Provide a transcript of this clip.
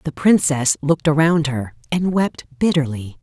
The princess looked around her and wept bitterly.